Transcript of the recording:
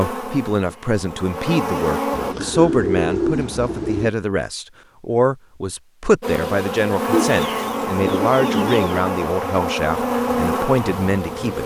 people enough present to impede the work, the sobered man put himself at the head of the rest, or was put there by the general consent, and made a large ring round the old hell shaft, and appointed men to keep it.